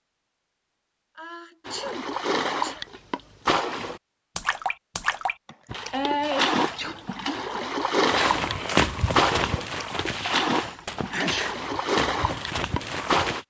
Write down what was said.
(no speech)